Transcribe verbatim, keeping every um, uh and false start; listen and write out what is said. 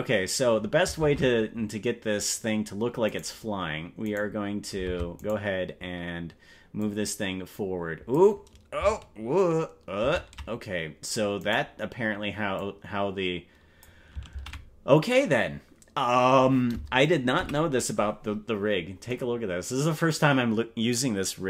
Okay, so the best way to, to get this thing to look like it's flying, we are going to go ahead and move this thing forward. Ooh, oh, whoa, uh, okay, so that apparently how, how the... Okay, then. Um, I did not know this about the, the rig. Take a look at this. This is the first time I'm using this rig.